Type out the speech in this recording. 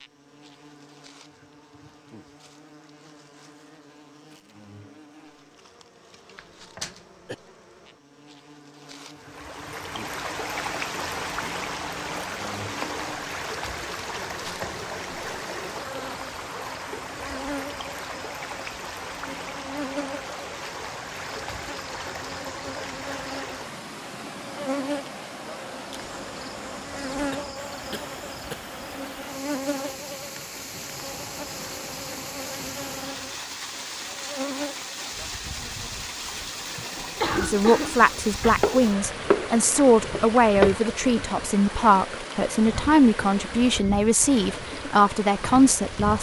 The rook flapped his black wings and soared away over the treetops in the park. It's in a timely contribution they receive after their concert last